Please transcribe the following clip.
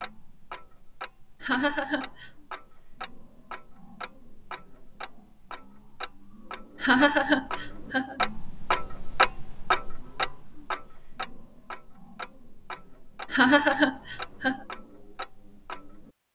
(no speech)